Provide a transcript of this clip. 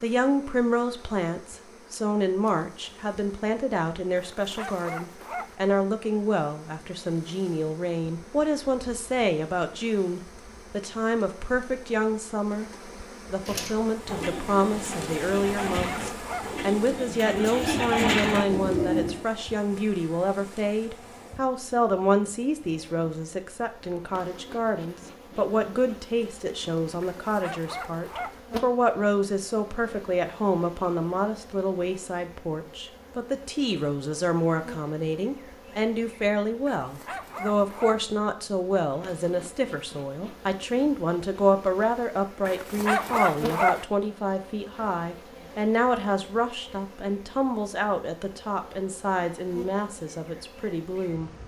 The young primrose plants, sown in March, have been planted out in their special garden and are looking well after some genial rain. What is one to say about June, the time of perfect young summer, the fulfillment of the promise of the earlier months, and with as yet no sign to remind one that its fresh young beauty will ever fade? How seldom one sees these roses except in cottage gardens. But what good taste it shows on the cottager's part. For what rose is so perfectly at home upon the modest little wayside porch? But the tea roses are more accommodating, and do fairly well, though of course not so well as in a stiffer soil. I trained one to go up a rather upright green holly about 25 feet high, and now it has rushed up and tumbles out at the top and sides in masses of its pretty bloom.